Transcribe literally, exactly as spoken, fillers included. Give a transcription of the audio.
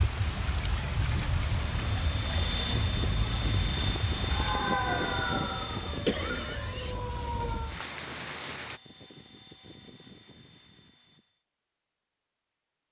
(no speech)